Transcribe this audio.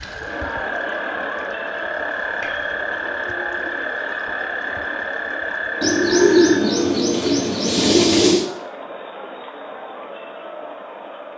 (no speech)